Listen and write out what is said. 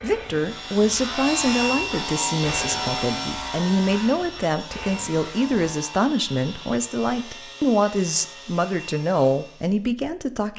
Victor was surprised and delighted to see Mrs. Puffbee, and he made no attempt to conceal either his astonishment or his delight. He didn't want his mother to know, and he began to talk